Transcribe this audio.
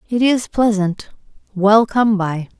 It is pleasant. Welcome by.